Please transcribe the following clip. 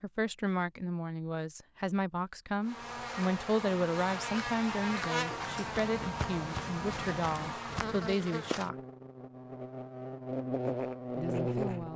Her first remark in the morning was, "Has my box come?" And when told that it would arrive sometime during the day, she fretted and fumed and whipped her doll, till Daisy was shocked. It doesn't feel well.